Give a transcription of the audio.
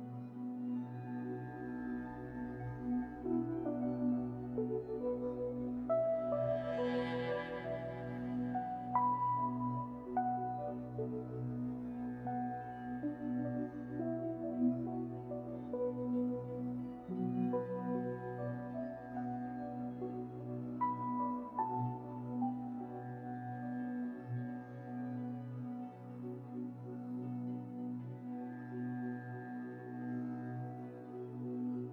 (no speech)